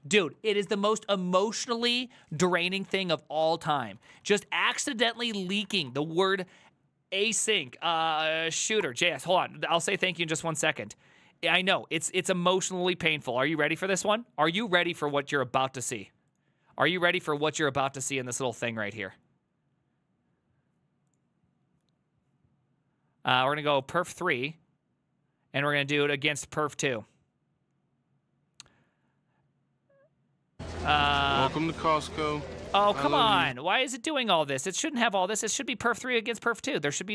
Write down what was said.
Dude, it is the most emotionally draining thing of all time. Just accidentally leaking the word async shooter. JS, hold on. I'll say thank you in just 1 second. I know, it's emotionally painful. Are you ready for this one? Are you ready for what you're about to see? Are you ready for what you're about to see in this little thing right here? We're going to go perf 3, and we're going to do it against perf 2. Welcome to Costco. Oh, come on. You. Why is it doing all this? It shouldn't have all this. It should be perf 3 against perf 2. There should be